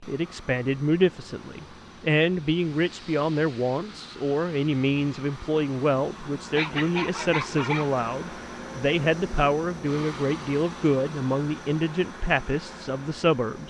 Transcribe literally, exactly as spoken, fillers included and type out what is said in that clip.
it expanded munificently, and being rich beyond their wants, or any means of employing wealth which their gloomy asceticism allowed, they had the power of doing a great deal of good among the indigent papists of the suburbs.